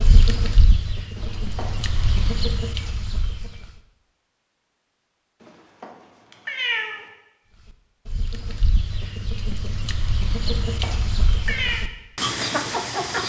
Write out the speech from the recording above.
(no speech)